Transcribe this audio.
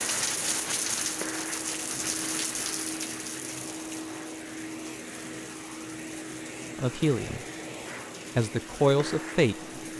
of helium as the coils of fate